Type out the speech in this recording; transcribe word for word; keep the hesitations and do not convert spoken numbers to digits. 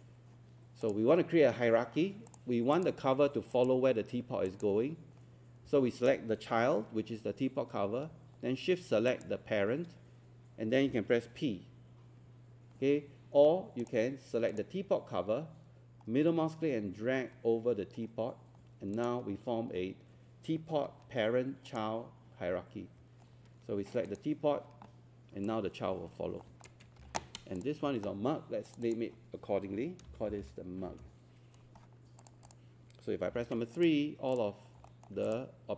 So we want to create a hierarchy. We want the cover to follow where the teapot is going. So we select the child, which is the teapot cover, then shift select the parent, and then you can press P. Okay? Or you can select the teapot cover, middle mouse click and drag over the teapot, and now we form a teapot parent child hierarchy. So we select the teapot, and now the child will follow. And this one is our mug. Let's name it accordingly. Call this the mug. So if I press number three, all of the